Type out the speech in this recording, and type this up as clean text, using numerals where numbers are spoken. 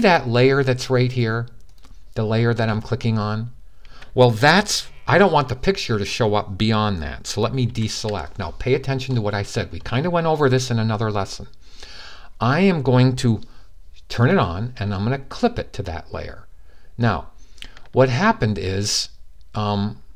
that layer that's right here, the layer that I'm clicking on? Well, I don't want the picture to show up beyond that. So let me deselect. Now pay attention to what I said. We kind of went over this in another lesson. I am going to turn it on and I'm going to clip it to that layer. Now, what happened is